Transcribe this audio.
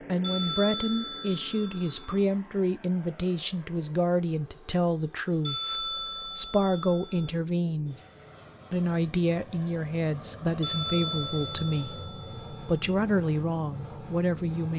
And when Breton issued his peremptory invitation to his guardian to tell the truth, Spargo intervened. "I've an idea in your heads that isn't favourable to me. But you're utterly wrong, whatever you may